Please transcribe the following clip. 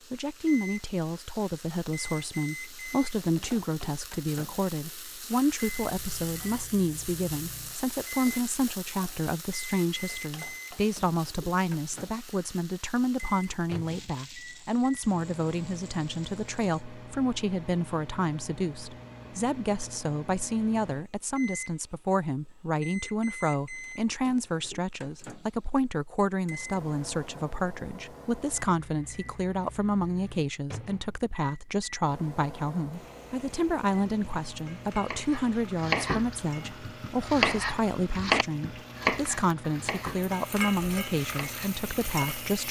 rejecting many tales told of the Headless Horseman, most of them too grotesque to be recorded. One truthful episode must needs be given, since it forms an essential chapter of this strange history. Dazed almost to blindness, the backwoodsman determined upon turning late back, and once more devoting his attention to the trail from which he had been for a time seduced. Zeb guessed so by seeing the other, at some distance before him, riding to and fro, in transverse stretches, like a pointer quartering the stubble in search of a partridge. With this confidence he cleared out from among the acacias, and took the path just trodden by Calhoun. By the timber island in question, about 200 yards from its edge, a horse was quietly pasturing. With this confidence he cleared out from among the acacias, and took the path just